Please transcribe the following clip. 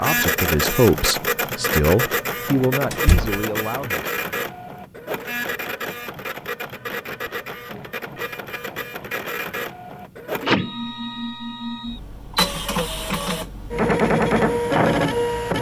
object of his hopes. Still, he will not easily allow him.